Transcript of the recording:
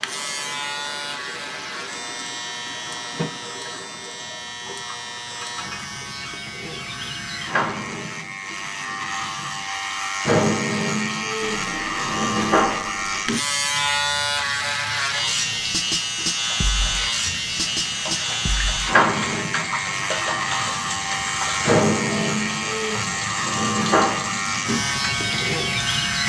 (no speech)